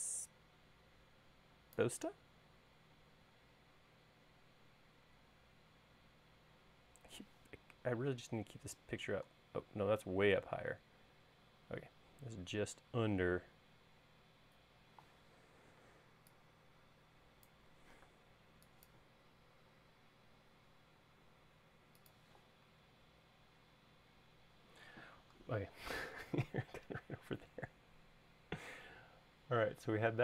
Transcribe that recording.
booster. I really just need to keep this picture up. Oh, no, that's way up higher. Okay, this is just under. Okay, right over there. All right, so we had that.